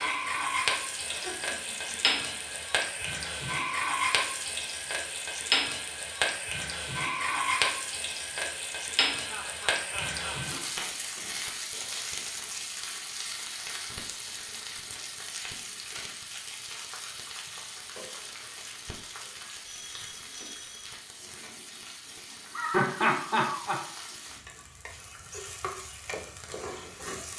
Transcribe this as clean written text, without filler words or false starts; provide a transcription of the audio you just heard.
(no speech)